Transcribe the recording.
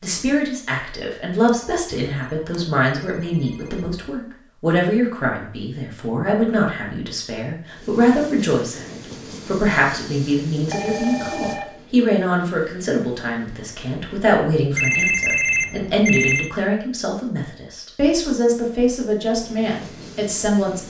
The spirit is active, and loves best to inhabit those minds where it may meet with the most work. Whatever your crime be, therefore, I would not have you despair, but rather rejoice at it, for perhaps it may be the means of your being called." He ran on for a considerable time with this cant, without waiting for an answer, and ended in declaring himself a Methodist. His face was as the face of a just man, its semblance